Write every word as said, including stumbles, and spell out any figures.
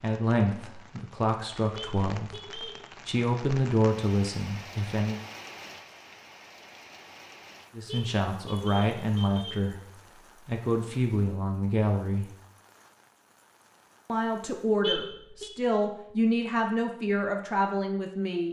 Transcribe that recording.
At length, the clock struck twelve. She opened the door to listen, if any. Distant shouts of riot and laughter echoed feebly along the gallery. Mild to order. Still, you need have no fear of traveling with me.